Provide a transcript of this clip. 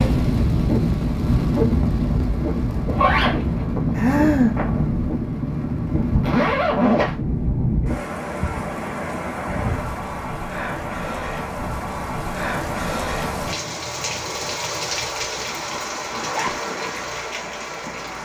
(no speech)